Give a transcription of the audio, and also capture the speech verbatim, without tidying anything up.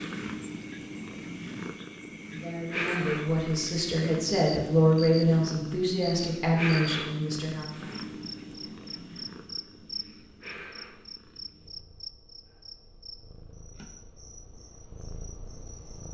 Then I remembered what his sister had said of Lord Ravenel's enthusiastic admiration of Mister Halfont.